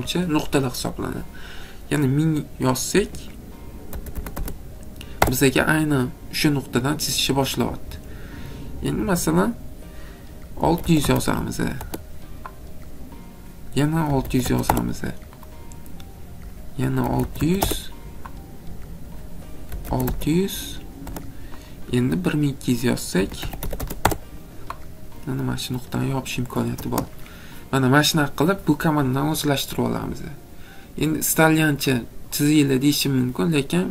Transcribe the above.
nuqtalar hisoblanadi. Ya'ni 1000 yozsak, bizga aynan o'sha nuqtadan chizishni boshlayapti. Endi masalan 600 yozamiz. Yana 600 yozamiz. Yana 600. Endi 1200 yozsak, mana shu nuqtani yopish imkoniyati bor. Mana shunaqa qilib bu komandani o'zlashtirib olamiz. Endi istalgancha chizinglar deyishim mumkin, lekin